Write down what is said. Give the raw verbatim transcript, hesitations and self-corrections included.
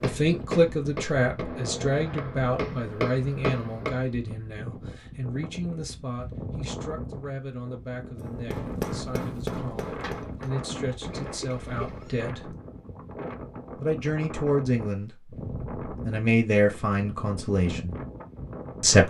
The faint click of the trap, as dragged about by the writhing animal, guided him now, and reaching the spot, he struck the rabbit on the back of the neck with the side of his palm, and it stretched itself out dead. But I journeyed towards England, and I may there find consolation, except